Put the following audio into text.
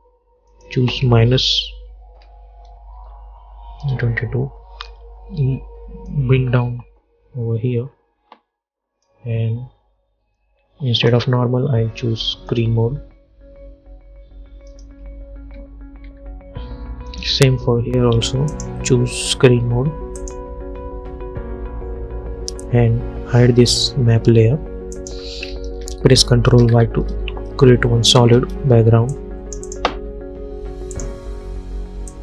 choose minus 22, bring down over here, and instead of normal I'll choose screen mode. Same for here also, choose screen mode and hide this map layer. Press Ctrl Y to create one solid background.